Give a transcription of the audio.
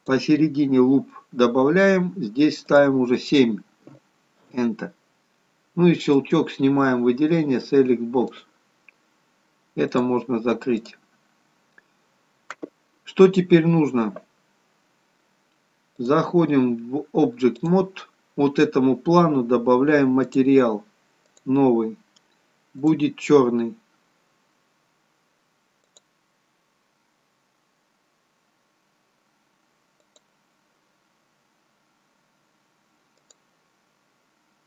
посередине луп добавляем, здесь ставим уже 7, Enter. Ну и щелчок, снимаем выделение, Select Box. Это можно закрыть. Что теперь нужно? Заходим в Object Mode, вот этому плану добавляем материал новый, будет черный.